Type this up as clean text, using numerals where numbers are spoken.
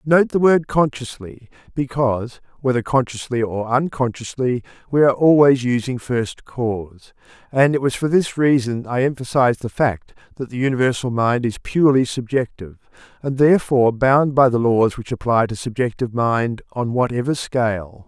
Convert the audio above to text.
Note the word consciously because, whether consciously or unconsciously, we are always using first cause. And it was for this reason I emphasized the fact that the universal mind is purely subjective, and therefore bound by the laws which apply to subjective mind on whatever scale.